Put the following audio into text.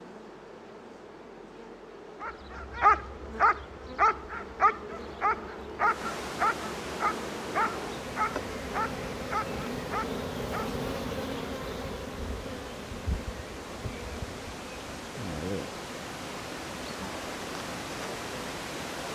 (no speech)